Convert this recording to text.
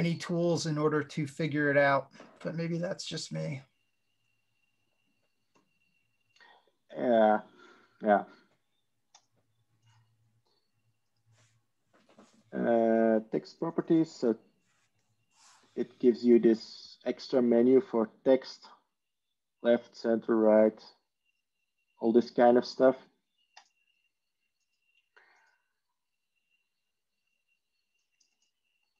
many tools in order to figure it out, but maybe that's just me. Yeah. Text properties, so it gives you this extra menu for text, left, center, right, all this kind of stuff.